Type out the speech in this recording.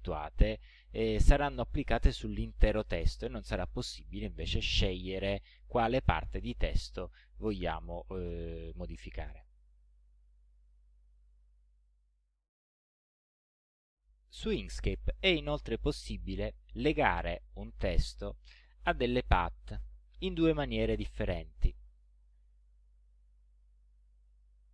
effettuate saranno applicate sull'intero testo e non sarà possibile invece scegliere quale parte di testo vogliamo modificare. Su Inkscape è inoltre possibile legare un testo a delle path in due maniere differenti.